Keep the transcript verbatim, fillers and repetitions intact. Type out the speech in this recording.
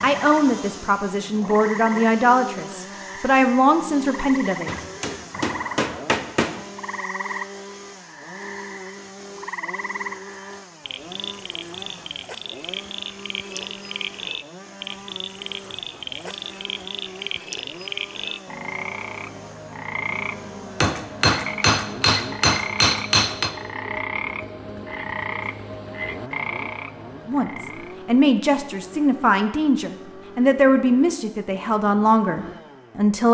I own that this proposition bordered on the idolatrous, but I have long since repented of it. Once, and made gestures signifying danger, and that there would be mischief if they held on longer, until